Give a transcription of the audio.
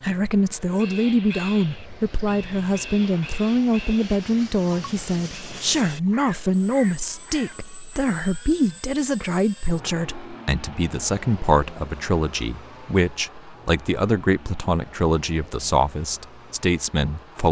"I reckon it's the old lady be down," replied her husband, and throwing open the bedroom door, he said, "Sure enough, and no mistake. There her be, dead as a dried pilchard." And to be the second part of a trilogy, which, like the other great Platonic trilogy of the Sophist, Statesman,